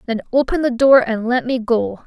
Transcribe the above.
Then open the door and let me go.